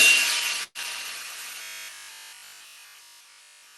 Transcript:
(no speech)